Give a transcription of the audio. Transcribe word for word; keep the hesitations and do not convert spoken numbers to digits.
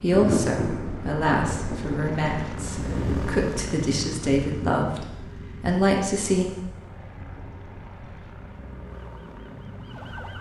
He also, alas for romance, cooked the dishes David loved and liked to see